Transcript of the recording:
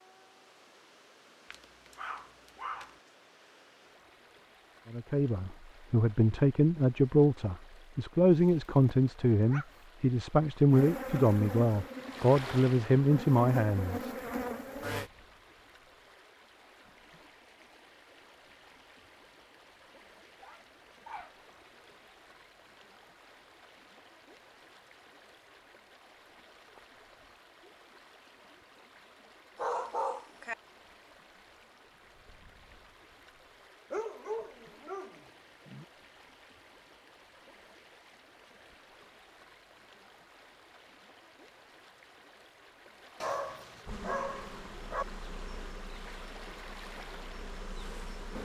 Maracaibo, who had been taken at Gibraltar. Disclosing its contents to him, he dispatched him with it to Don Miguel. God delivers him into my hands.